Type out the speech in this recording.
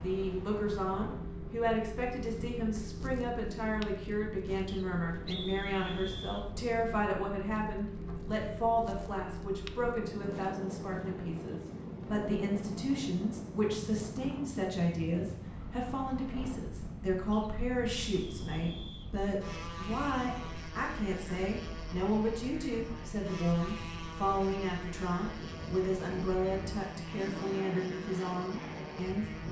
The lookers-on, who had expected to see him spring up entirely cured, began to murmur, and Mariana herself, terrified at what had happened, let fall the flask, which broke into 1,000 sparkling pieces. But the institutions which sustain such ideas have fallen to pieces. They're called parachutes, mate. But why? I can't say. No one but you two, said the villain, following after Trot, with his umbrella tucked carefully underneath his arm, and